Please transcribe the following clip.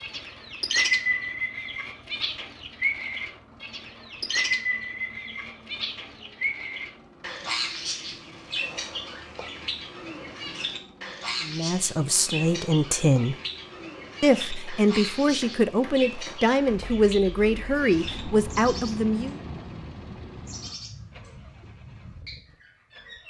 Mass of slate and tin. And before she could open it, Diamond, who was in a great hurry, was out of the mute.